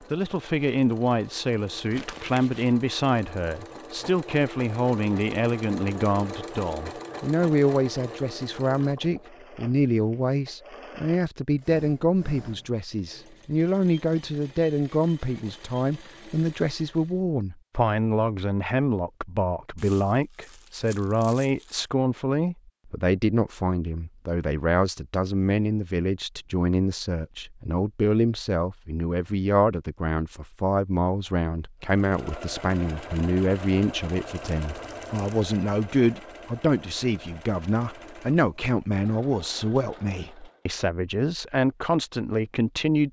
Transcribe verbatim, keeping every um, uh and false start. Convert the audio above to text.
The little figure in the white sailor suit clambered in beside her, still carefully holding the elegantly garbed doll. You know we always had dresses for our magic, or nearly always. They have to be dead and gone people's dresses, and you'll only go to the dead and gone people's time when the dresses were worn. Pine logs and hemlock bark belike, said Raleigh scornfully. But they did not find him, though they roused a dozen men in the village to join in the search, and old Bill himself, who knew every yard of the ground for five miles round, came out with the spaniel, who knew every inch of it for ten. I wasn't no good, I don't deceive you, governor, and no count man I was, so help me. Savages, and constantly continued